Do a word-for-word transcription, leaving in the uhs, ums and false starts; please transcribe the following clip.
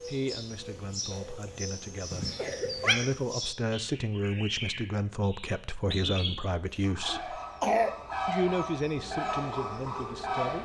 He and Mister Glenthorpe had dinner together in the little upstairs sitting room which Mister Glenthorpe kept for his own private use. Did you notice any symptoms of mental disturbance?